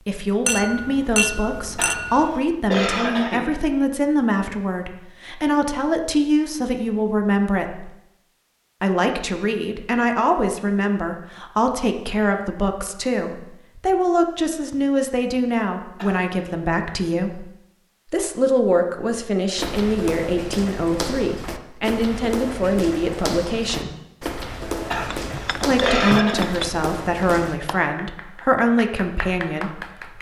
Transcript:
If you'll lend me those books, I'll read them and tell you everything that's in them afterward, and I'll tell it to you so that you will remember it. I like to read, and I always remember. I'll take care of the books, too. They will look just as new as they do now when I give them back to you." This little work was finished in the year 1803 and intended for immediate publication. Like to own to herself that her only friend, her only companion,